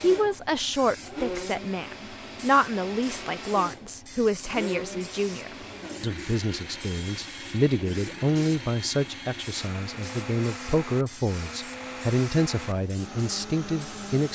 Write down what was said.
He was a short, thick-set man, not in the least like Lawrence, who was 10 years his junior. Of business experience, mitigated only by such exercise as the game of poker affords, had intensified an instinctive